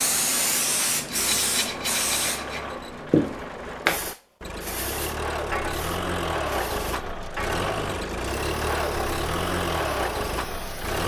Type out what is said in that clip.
(no speech)